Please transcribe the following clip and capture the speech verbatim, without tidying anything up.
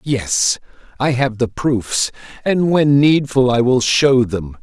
Yes, I have the proofs, and when needful I will show them.